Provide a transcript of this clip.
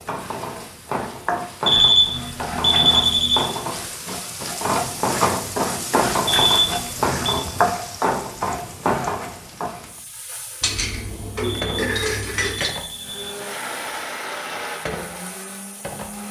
(no speech)